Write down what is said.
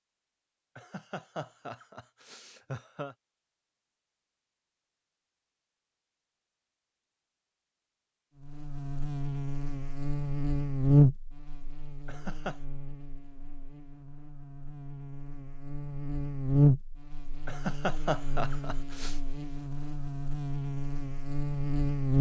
(no speech)